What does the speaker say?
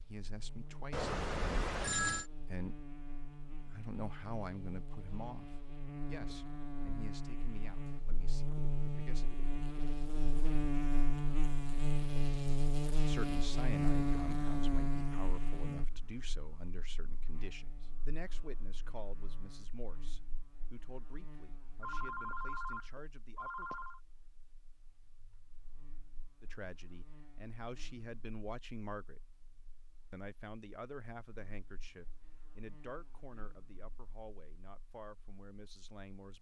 He has asked me twice, and I don't know how I'm going to put him off. Yes, and he has taken me out. Let me see. I guess certain cyanide compounds might be powerful enough to do so under certain conditions. The next witness called was Mrs. Morse, who told briefly how she had been placed in charge of the upper part of the tragedy and how she had been watching Margaret. And I found the other half of the handkerchief in a dark corner of the upper hallway, not far from where Mrs. Langmore's